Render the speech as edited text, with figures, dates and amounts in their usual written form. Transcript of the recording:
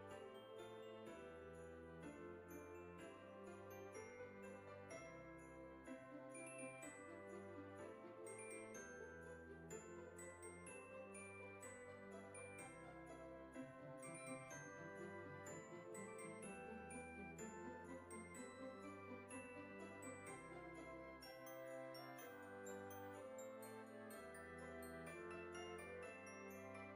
(no speech)